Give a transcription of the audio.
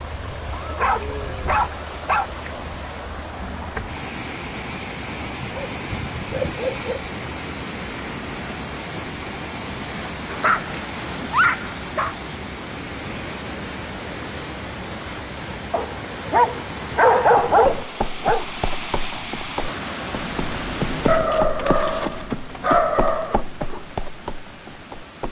(no speech)